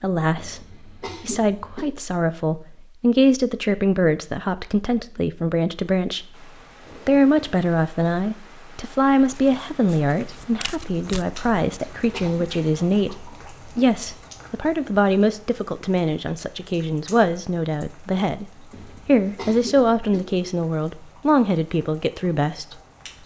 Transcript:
Alas! He sighed quite sorrowful, and gazed at the chirping birds that hopped contentedly from branch to branch. "They are much better off than I. To fly must be a heavenly art, and happy do I prize that creature in which it is innate." Yes, the part of the body most difficult to manage on such occasions was, no doubt, the head. Here, as is so often the case in the world, long-headed people get through best.